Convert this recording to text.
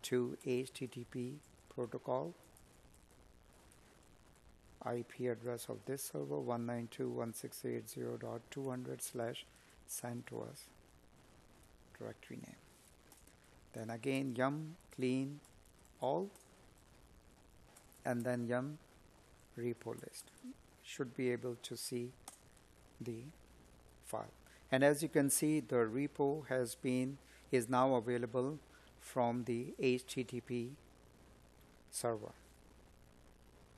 to HTTP protocol. IP address of this server 192.168.0.200/CentOS. Directory name. Then again yum clean all, and then yum repo list. Should be able to see the file. And as you can see, the repo is now available from the HTTP server.